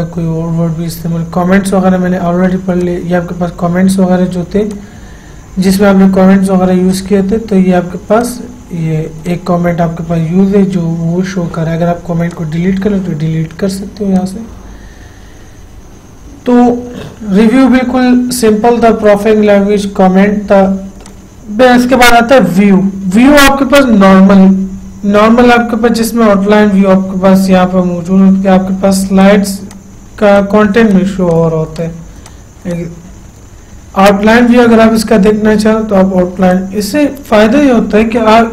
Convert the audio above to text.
कोई और वर्ड भी इस्तेमाल, कमेंट्स वगैरह मैंने ऑलरेडी पढ़ लिए। ये आपके पास कमेंट्स वगैरह जो थे जिसमें आपने कमेंट्स वगैरह यूज़ किए थे, तो ये आपके पास ये एक कमेंट आपके पास यूज़ है जो वो शो कर रहा है। अगर आप कमेंट को डिलीट करें तो डिलीट कर सकते हो यहाँ से। तो रिव्यू बिल्कुल सिंपल था, प्रोफाइल लैंग्वेज कमेंट था। इसके बाद आता है व्यू। व्यू आपके पास नॉर्मल आपके पास जिसमें आउटलाइन व्यू आपके पास यहाँ पर मौजूद है कि आपके पास स्लाइड्स का कंटेंट में शो हो रहा होता है। आउटलाइन व्यू अगर आप इसका देखना चाहो तो आप आउटलाइन, इससे फायदा ये होता है कि आप